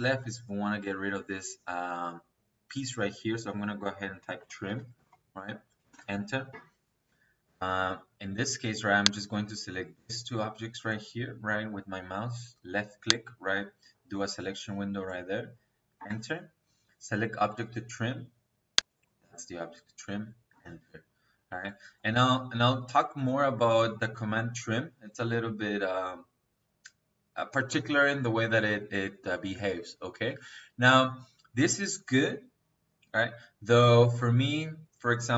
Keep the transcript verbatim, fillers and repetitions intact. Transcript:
left is if we want to get rid of this um, piece right here. So I'm going to go ahead and type trim, right? Enter. Uh, in this case, right, I'm just going to select these two objects right here, right, with my mouse, left click, right, do a selection window right there, enter, select object to trim, that's the object to trim, enter. All right, and I'll and I'll talk more about the command trim. It's a little bit um, uh, particular in the way that it it uh, behaves. Okay, now this is good, right? Though for me, for example,